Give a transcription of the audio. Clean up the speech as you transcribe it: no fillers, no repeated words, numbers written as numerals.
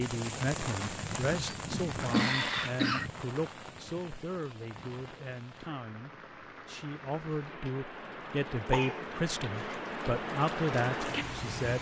The veteran dressed so fine and who looked so thoroughly good and kind, she offered to get the babe Kristen, but after that she said